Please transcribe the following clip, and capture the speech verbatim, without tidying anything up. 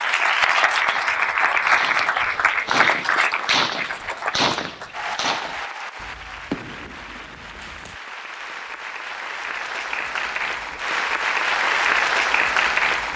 (no speech)